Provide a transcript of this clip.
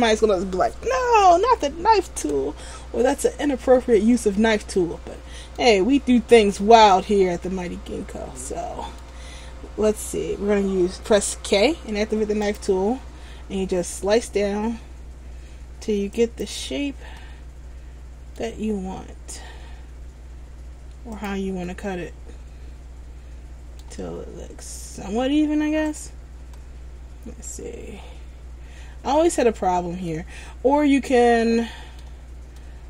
Somebody's gonna be like, no, not the knife tool, or that's an inappropriate use of knife tool. But hey, we do things wild here at the Mighty Ginkgo. So let's see, we're gonna press K and activate the knife tool, and you just slice down till you get the shape that you want, or how you want to cut it, till it looks somewhat even, I guess. Let's see. I always had a problem here. Or you can